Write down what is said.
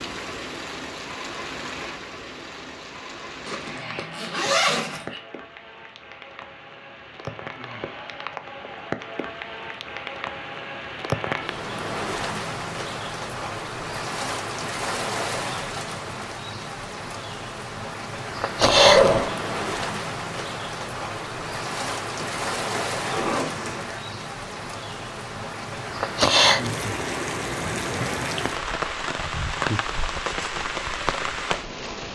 (no speech)